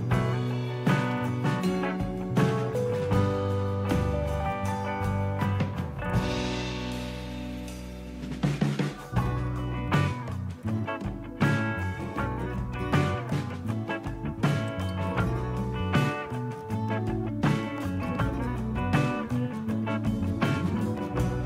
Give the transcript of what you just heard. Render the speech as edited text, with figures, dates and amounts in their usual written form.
(no speech)